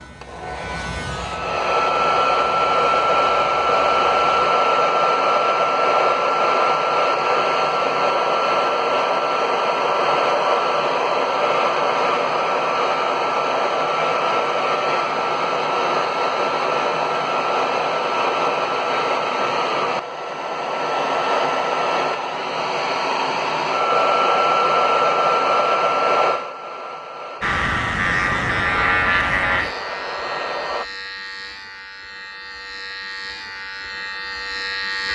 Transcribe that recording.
(no speech)